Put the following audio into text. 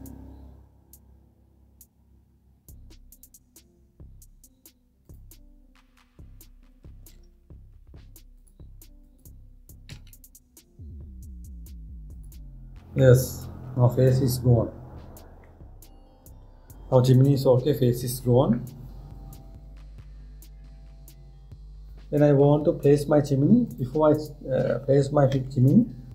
Yes, now face is gone. Our chimney is okay, face is gone. When I want to place my chimney, before I place my chimney,